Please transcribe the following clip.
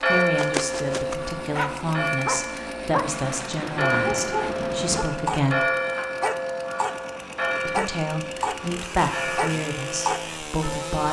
Mary understood the particular fondness that was thus generalized. She spoke again. Her tail leaned back with weariness, both of body